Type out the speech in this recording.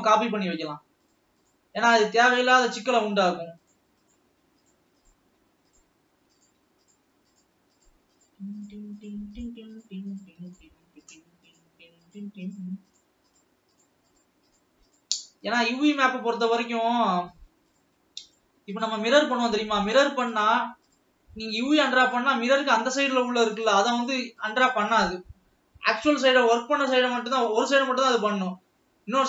Copy பண்ணி வைக்கலாம். ஏன்னா அது தேவையில்லாத சிக்கலை உண்டாகும். ஏன்னா யூவி மேப்பை பொறுத்த வரைக்கும் இப்ப நம்ம மிரர் பண்ணுவோம் தெரியுமா? மிரர் பண்ணா நீங்க யூவி அன்ட்ராப் பண்ணா மிரருக்கு அந்த சைடுல உள்ள இருக்குல்ல அதை வந்து அன்ட்ராப் பண்ணாது. ஆக்சுவல் சைட ஒர்க் பண்ண சைட மட்டும் தான், ஒரு சைடு மட்டும் தான் அது பண்ணும். இன்னொரு